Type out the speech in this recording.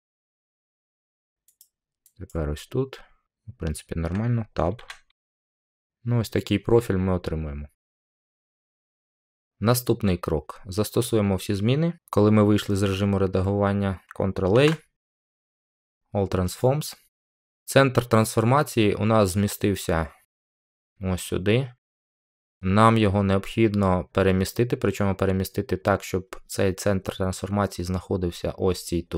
Тепер ось тут. В принципі, нормально. Таб. Ну, ось такий профіль ми отримуємо. Наступний крок. Застосуємо всі зміни. Коли ми вийшли з режиму редагування, Ctrl-A, All Transforms. Центр трансформації у нас змістився ось сюди. Нам його необхідно перемістити, причому перемістити так, щоб цей центр трансформації знаходився ось цій